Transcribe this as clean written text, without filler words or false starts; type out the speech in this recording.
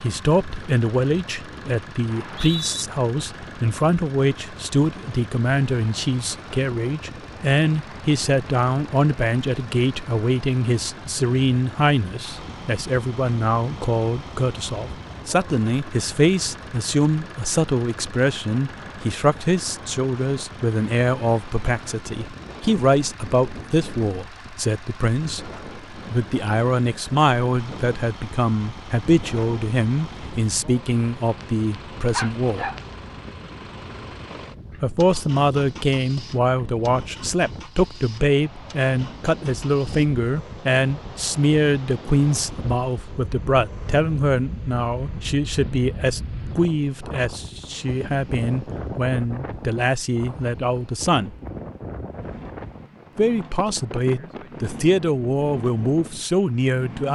He stopped in the village at the priest's house, in front of which stood the commander-in-chief's carriage, and he sat down on the bench at the gate awaiting His Serene Highness, as everyone now called Kutuzov. Suddenly, his face assumed a subtle expression. He shrugged his shoulders with an air of perplexity. "He writes about this war," said the prince, with the ironic smile that had become habitual to him in speaking of the present war. Her foster mother came while the watch slept, took the babe and cut his little finger, and smeared the queen's mouth with the blood, telling her now she should be as grieved as she had been when the lassie let out the sun. Very possibly, the theater war will move so near to